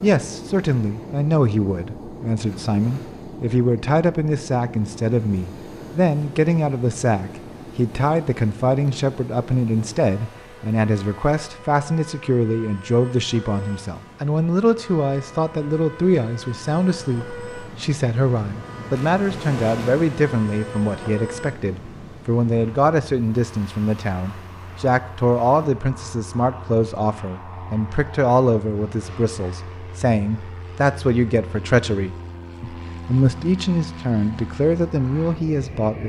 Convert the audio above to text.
Yes, certainly, I know he would, answered Simon, if he were tied up in the sack instead of me. Then, getting out of the sack, he tied the confiding shepherd up in it instead, and at his request fastened it securely and drove the sheep on himself. And when Little Two Eyes thought that Little Three Eyes was sound asleep, she said her rhyme. But matters turned out very differently from what he had expected, for when they had got a certain distance from the town, Jack tore all the princess's smart clothes off her, and pricked her all over with his bristles, saying, "That's what you get for treachery. And must each in his turn declare that the mule he has bought